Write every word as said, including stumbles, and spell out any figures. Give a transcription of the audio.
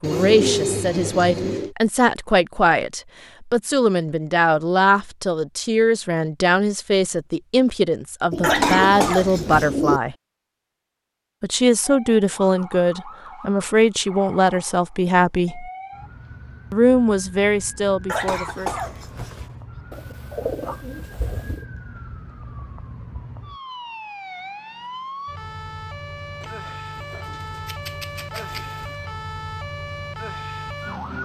gracious," said his wife, and sat quite quiet. But Suleiman bin Daud laughed till the tears ran down his face at the impudence of the bad little butterfly. "But she is so dutiful and good. I'm afraid she won't let herself be happy." The room was very still before the first...